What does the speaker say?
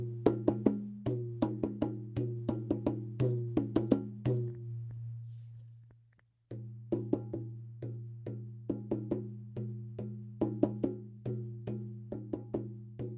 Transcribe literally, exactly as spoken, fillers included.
(no speech)